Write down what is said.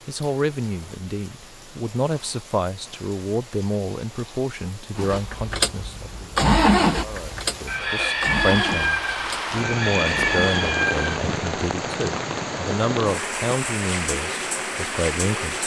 His whole revenue, indeed, would not have sufficed to reward them all in proportion to their unconsciousness of the this franchise, even more unsparingly than in 1832. The number of county members was greatly increased.